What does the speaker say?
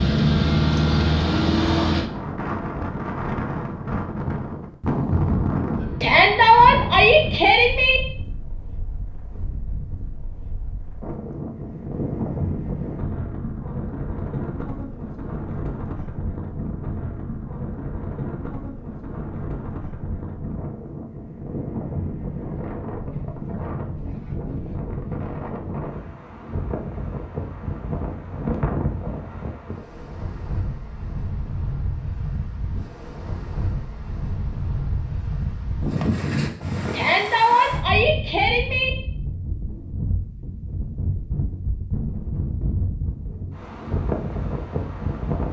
$10? Are you kidding me? $10? Are you kidding me?